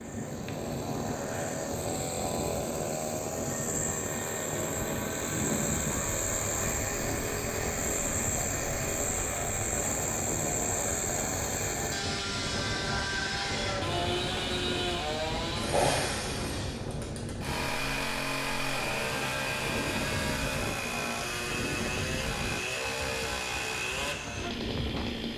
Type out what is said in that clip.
(no speech)